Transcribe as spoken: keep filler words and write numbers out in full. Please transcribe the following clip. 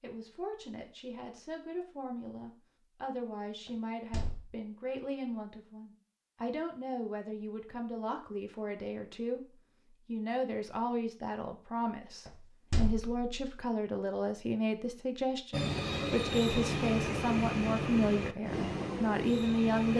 It was fortunate she had so good a formula, otherwise she might have been greatly in want of one. I don't know whether you would come to Lockleigh for a day or two. You know there's always that old promise." And his lordship coloured a little as he made this suggestion, which gave his face a somewhat more familiar air. Not even the young